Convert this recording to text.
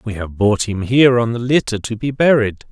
We have brought him here on the litter to be buried.